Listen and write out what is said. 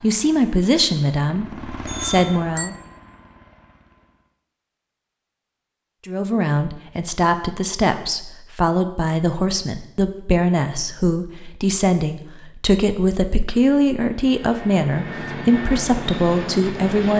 "You see my position, madame," said Morel. Drove around and stopped at the steps, followed by the horseman. The Baroness, who, descending, took it with a peculiarity of manner imperceptible to everyone